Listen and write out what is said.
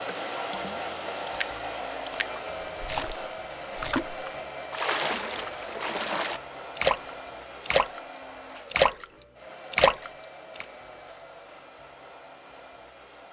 (no speech)